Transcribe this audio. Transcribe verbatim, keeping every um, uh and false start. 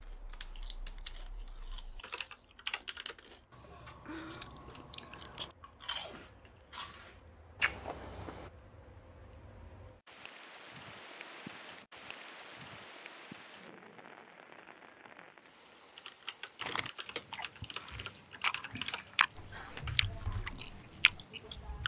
(no speech)